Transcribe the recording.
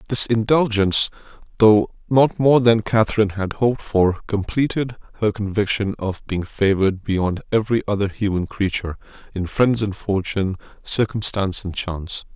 This indulgence, though not more than Catherine had hoped for, completed her conviction of being favored beyond every other human creature in friends and fortune, circumstance and chance.